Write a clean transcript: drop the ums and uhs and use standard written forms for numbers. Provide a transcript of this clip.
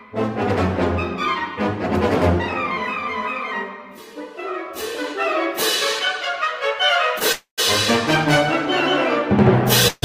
(no speech)